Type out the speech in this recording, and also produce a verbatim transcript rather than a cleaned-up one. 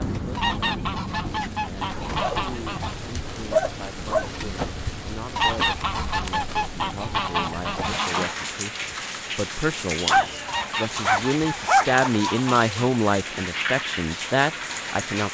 but personal ones, thus is willing to stab me in my home life and affections, that I cannot